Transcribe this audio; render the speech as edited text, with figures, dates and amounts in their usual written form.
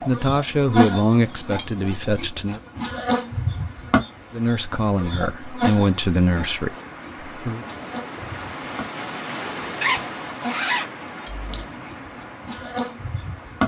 Natasha, who had long expected to be fetched to the nurse calling her, and went to the nursery.